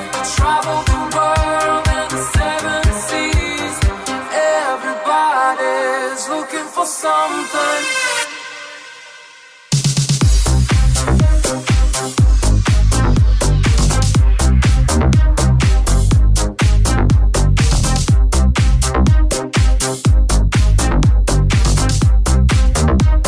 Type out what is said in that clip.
Travel the world and the 7 seas. Everybody's looking for something.